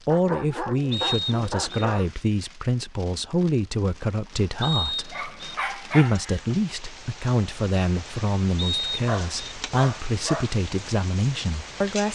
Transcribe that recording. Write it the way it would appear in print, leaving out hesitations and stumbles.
or if we should not ascribe these principles wholly to a corrupted heart, we must at least account for them from the most careless and precipitate examination.